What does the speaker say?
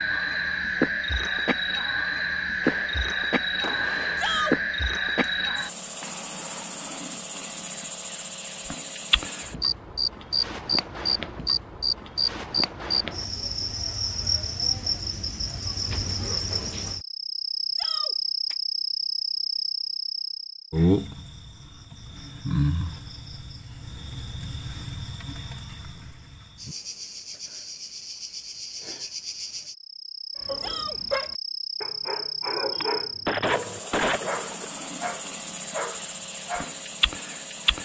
(no speech)